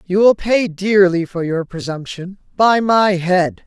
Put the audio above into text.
You will pay dearly for your presumption. By my head,